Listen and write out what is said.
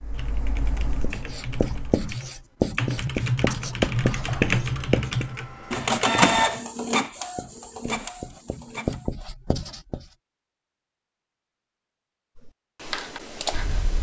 (no speech)